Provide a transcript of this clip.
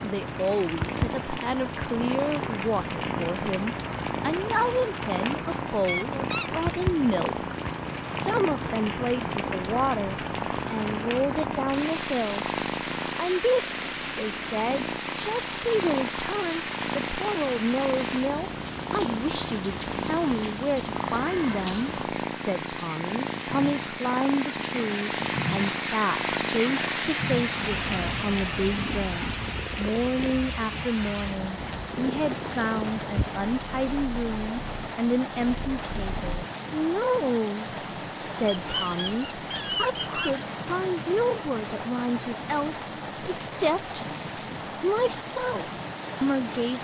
They always set a pan of clear water for him, and now and then a bowl of frothing milk. Some of them played with the water and rolled it down the hill. "And this," they said, "shall be the return for poor old Miller's milk." "I wish you would tell me where to find them," said Tommy. Tommy climbed the tree and sat face to face with her on the big branch. Morning after morning he had found an untidy room and an empty table. "No," said Tommy, "I could find no word that rhymes with elf except myself." Farmer gave